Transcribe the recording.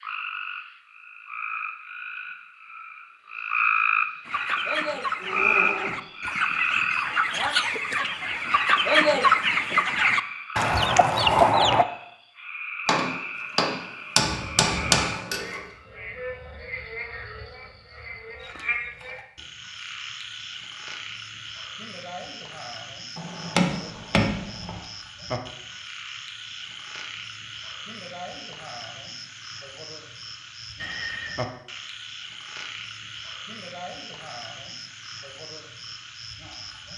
(no speech)